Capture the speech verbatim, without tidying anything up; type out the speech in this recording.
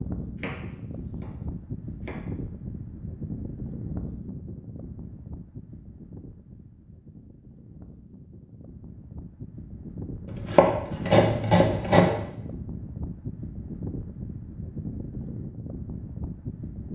(no speech)